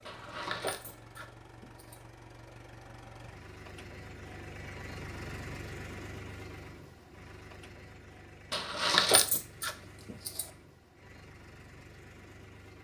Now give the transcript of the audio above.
(no speech)